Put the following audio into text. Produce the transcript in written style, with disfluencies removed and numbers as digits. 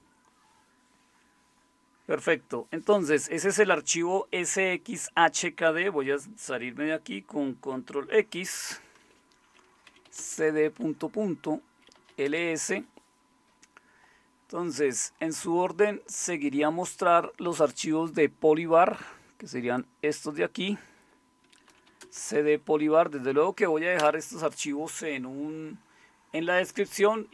Perfecto, entonces ese es el archivo sxhkd, voy a salirme de aquí con control X, cd ls. Entonces en su orden seguiría a mostrar los archivos de polybar, que serían estos de aquí, cd polybar. Desde luego que voy a dejar estos archivos en la descripción.